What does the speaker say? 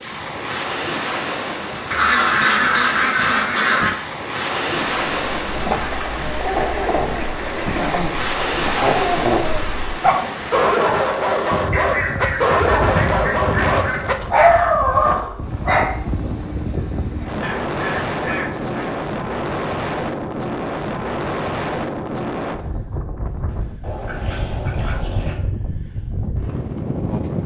(no speech)